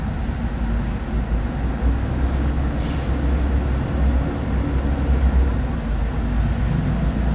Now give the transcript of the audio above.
(no speech)